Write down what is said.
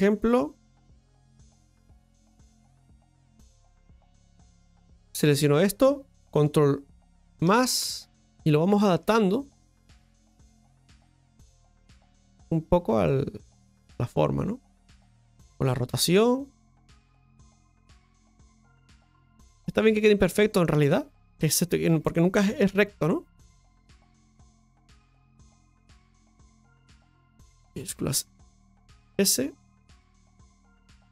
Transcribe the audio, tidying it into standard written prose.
ejemplo, selecciono esto, control más y lo vamos adaptando un poco a la forma, ¿no? Con la rotación. Está bien que quede imperfecto en realidad, porque nunca es recto, ¿no? Minúsculas S.